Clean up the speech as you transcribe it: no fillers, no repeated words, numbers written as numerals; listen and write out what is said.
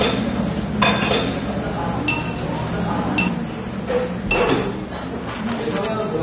(no speech)